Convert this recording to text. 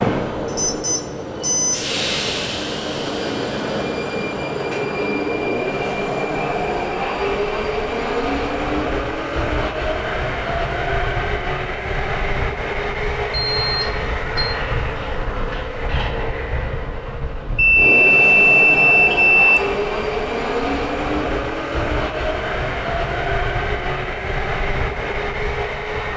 (no speech)